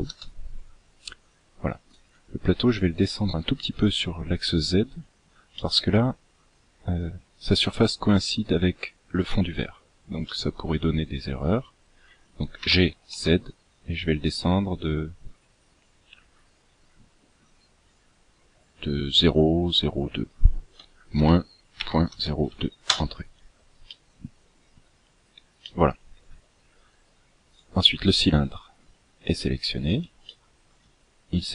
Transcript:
Voilà. Le plateau, je vais le descendre un tout petit peu sur l'axe Z, parce que là, sa surface coïncide avec le fond du verre. Donc ça pourrait donner des erreurs. Donc G, Z, et je vais le descendre de 0,02, moins 0,02, entrée. Voilà. Ensuite, le cylindre est sélectionné.